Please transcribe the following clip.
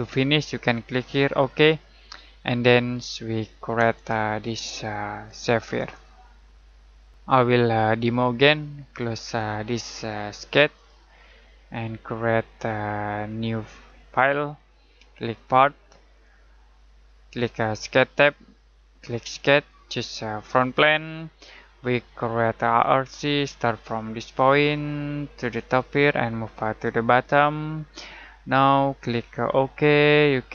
To finish, you can click here OK, and then we create this save here. I will demo again, close this sketch and create a new file. Click part, click sketch tab, click sketch, choose front plane. We create RC, start from this point to the top here and move to the bottom. Now click OK. You